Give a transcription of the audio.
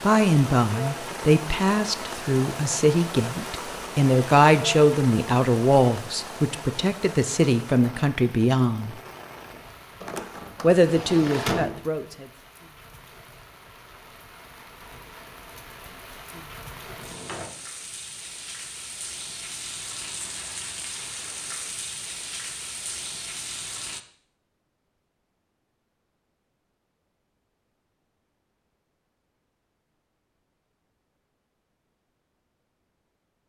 By and by, they passed through a city gate, and their guide showed them the outer walls, which protected the city from the country beyond. Whether the two cutthroats had...